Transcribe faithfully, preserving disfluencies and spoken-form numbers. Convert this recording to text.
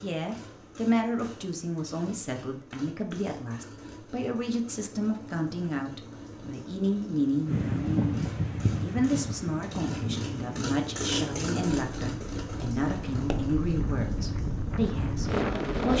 Here, the matter of choosing was only settled amicably at last by a rigid system of counting out the eeny, meeny, miny. Even this was not accomplished without much shouting and laughter, and not a few angry words. Yes, was